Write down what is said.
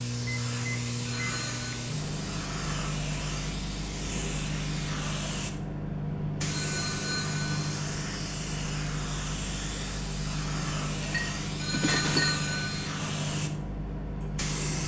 (no speech)